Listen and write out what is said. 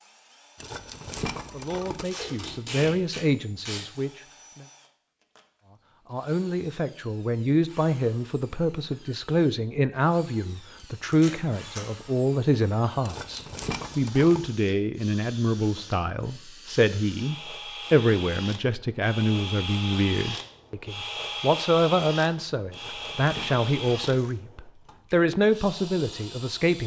The law makes use of various agencies which are only effectual when used by him for the purpose of disclosing, in our view, the true character of all that is in our hearts. "We build today in an admirable style," said he. "Everywhere majestic avenues are being reared. Whatsoever a man soweth, that shall he also reap. There is no possibility of escaping